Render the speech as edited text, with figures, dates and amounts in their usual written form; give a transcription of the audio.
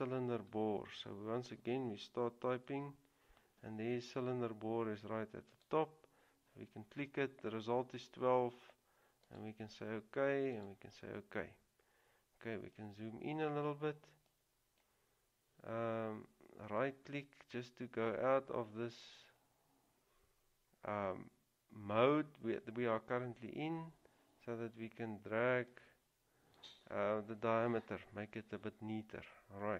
cylinder bore. So once again we start typing, and the cylinder bore is right at the top. We can click it, the result is 12, and we can say OK, and we can say OK. Okay, we can zoom in a little bit. Right click just to go out of this mode we are currently in, so that we can drag the diameter, make it a bit neater. Alright.